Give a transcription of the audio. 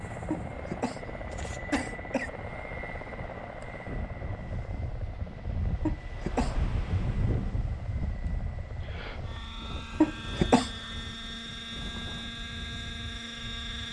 (no speech)